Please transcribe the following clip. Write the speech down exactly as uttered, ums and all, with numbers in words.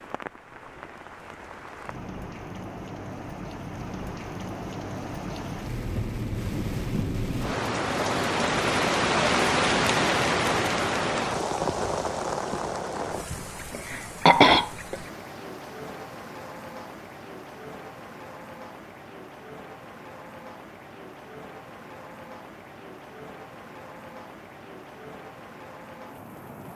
(no speech)